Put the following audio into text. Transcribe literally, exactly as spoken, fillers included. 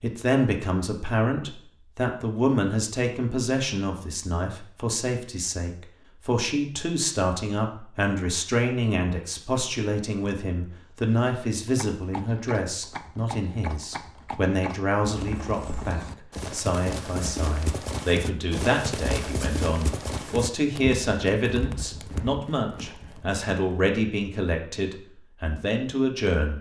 It then becomes apparent that the woman has taken possession of this knife for safety's sake, for she too starting up and restraining and expostulating with him, the knife is visible in her dress, not in his, when they drowsily drop back, side by side. They could do that day, he went on, was to hear such evidence, not much, as had already been collected, and then to adjourn,